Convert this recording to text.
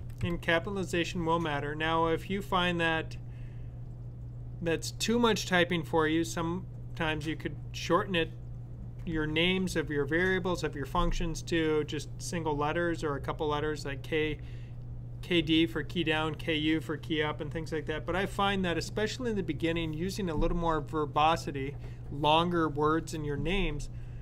and capitalization will matter. Now, if you find that that's too much typing for you, sometimes you could shorten it, your names of your variables, of your functions, to just single letters or a couple letters, like KD for key down, KU for key up, and things like that. But I find that especially in the beginning, using a little more verbosity, longer words in your names,